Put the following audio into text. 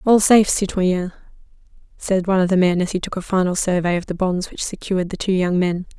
"All safe, citoyen," said one of the men as he took a final survey of the bonds which secured the two young men.